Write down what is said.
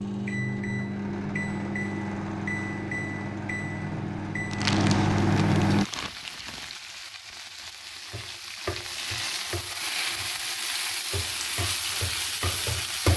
(no speech)